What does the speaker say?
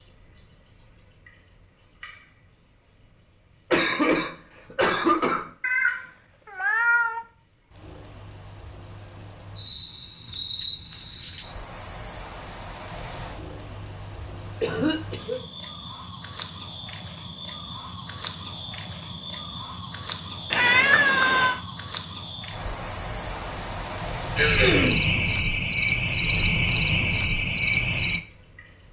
(no speech)